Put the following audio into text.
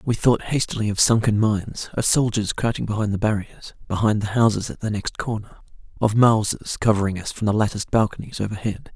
We thought hastily of sunken mines, of soldiers crouching behind the barriers, behind the houses at the next corner, of Mausers covering us from the latticed balconies overhead.